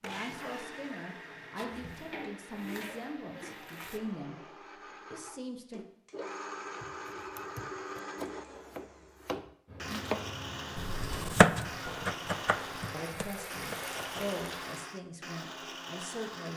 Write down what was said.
When I saw Skinner, I detected some resemblance between them. This seems to... As things went, I certainly